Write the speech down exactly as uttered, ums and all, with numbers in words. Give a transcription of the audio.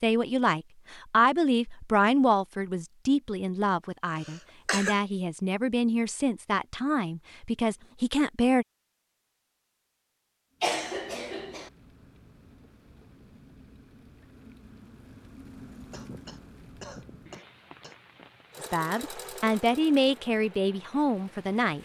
Say what you like. I believe Brian Walford was deeply in love with Ida, and that he has never been here since that time, because he can't bear... Bab, and Betty may carry baby home for the night.